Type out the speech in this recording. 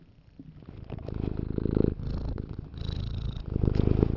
(no speech)